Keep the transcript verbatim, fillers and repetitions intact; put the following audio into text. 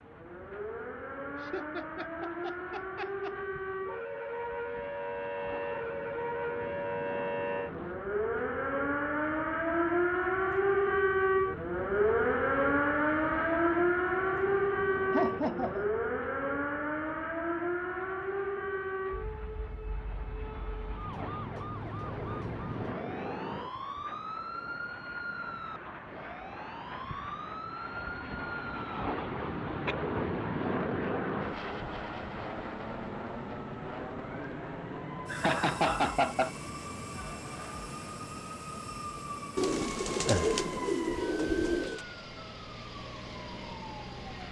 (no speech)